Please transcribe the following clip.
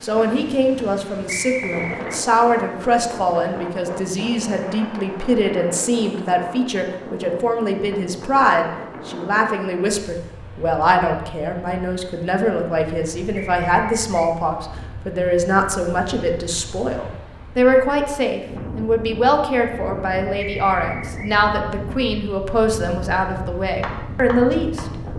So when he came to us from the sick room, soured and crestfallen because disease had deeply pitted and seamed that feature which had formerly been his pride, she laughingly whispered, "Well, I don't care. My nose could never look like his, even if I had the smallpox, for there is not so much of it to spoil." They were quite safe, and would be well cared for by Lady Aurex, now that the queen who opposed them was out of the way. In the least.